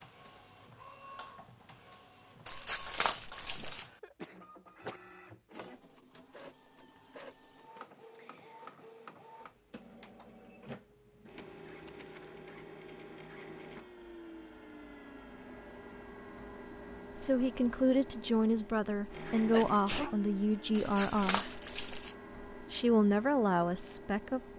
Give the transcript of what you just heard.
So he concluded to join his brother and go off on the UGRR. She will never allow a speck of